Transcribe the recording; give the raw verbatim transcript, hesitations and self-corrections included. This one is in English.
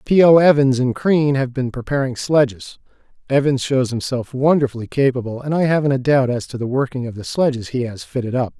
P O Evans and Crean have been preparing sledges. Evans shows himself wonderfully capable, and I haven't a doubt as to the working of the sledges he has fitted up.